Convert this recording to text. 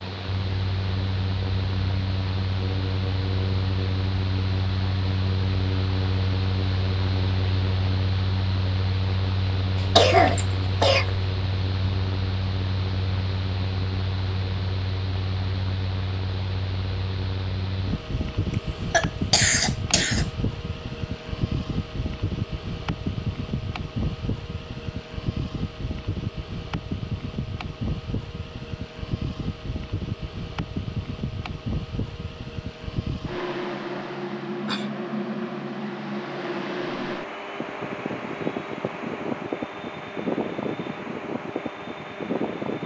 (no speech)